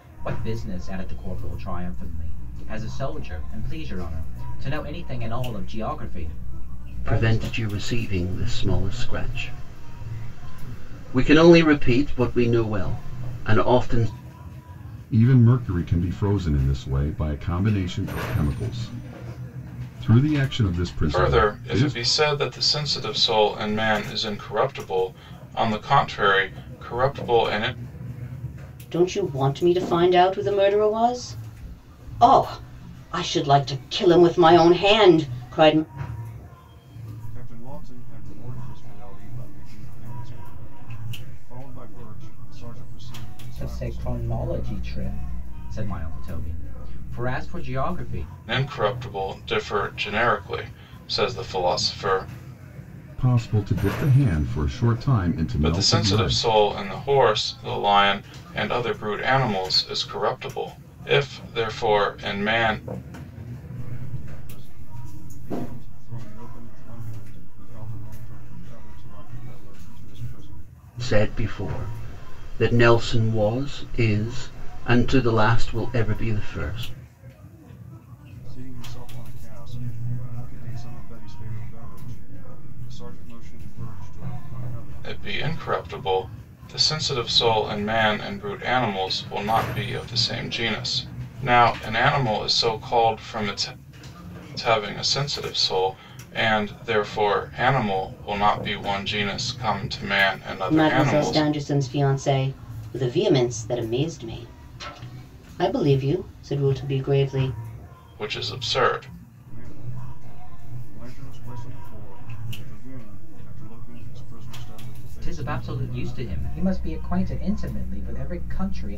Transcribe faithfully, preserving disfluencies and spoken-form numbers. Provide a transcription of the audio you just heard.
What business, added the corporal triumphantly, as a soldier, and please your honour, to know anything at all of geography? Prevented you receiving the smallest scratch. We can only repeat what we know well, and often... Even mercury can be frozen in this way by a combination of chemicals. Through the action of this principle... Further, if it be said that the sensitive soul in man is incorruptible, on the contrary, corruptible in it... Don't you want me to find out who the murderer was? Oh, I should like to kill him with my own hand, cried... Captain Lawton had rewarded his fidelity by making him his followed by Birch, the sergeant proceeded... A sacronology trim, said my Uncle Toby. For as for geography... Incorruptible differ generically, says the philosopher. Possible to dip the hand for a short time into but the sensitive blood. Soul in the horse, the lion, and other brute animals is corruptible. If, therefore, in man... Said before, that Nelson was, is, and to the last will ever be the first. Seating himself on a cask, getting some of Betty's favorite beverage, the sergeant motioned to Birch to occupy another. It be incorruptible. The sensitive soul in man and brute animals will not be of the same genus. Now, an animal is so called from its, its having a sensitive soul, and, therefore, animal will not be one genus common to man and other Mademoiselle animals. Mademoiselle Stangerson's fiancé, with a vehemence that amazed me. I believe you, said Rouletabille gravely. Which is absurd. It is of absolute use to him. He must be acquainted intimately with every country